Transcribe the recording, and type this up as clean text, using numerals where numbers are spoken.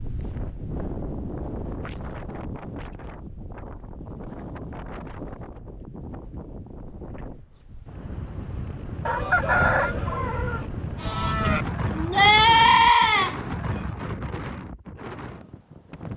(no speech)